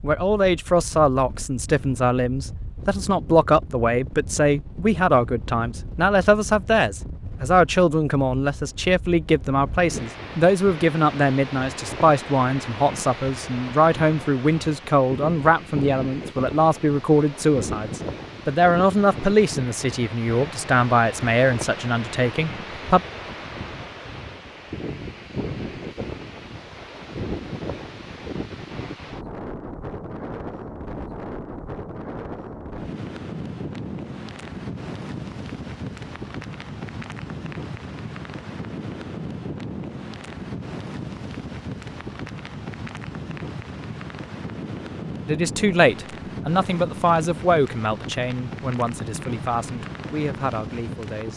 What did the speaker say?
Where old age frosts our locks and stiffens our limbs, let us not block up the way, but say, we had our good times, now let others have theirs. As our children come on, let us cheerfully give them our places. Those who have given up their midnights to spiced wines and hot suppers, and ride home through winter's cold, unwrapped from the elements, will at last be recorded suicides. But there are not enough police in the city of New York to stand by its mayor in such an undertaking. It is too late, and nothing but the fires of woe can melt the chain when once it is fully fastened. We have had our gleeful days.